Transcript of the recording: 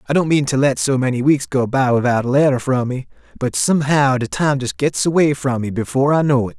I don't mean to let so many weeks go by without a letter from me, but somehow the time just gets away from me before I know it.